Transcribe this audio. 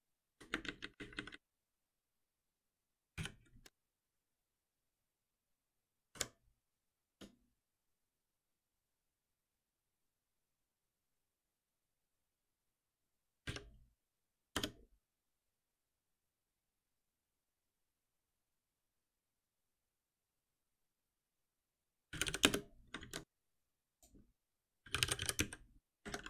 (no speech)